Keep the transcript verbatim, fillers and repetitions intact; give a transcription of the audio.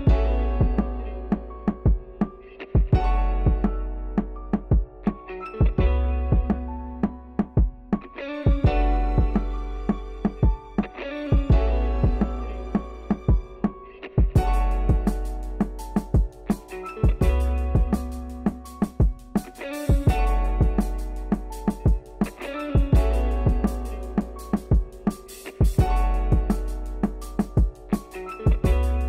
(no speech)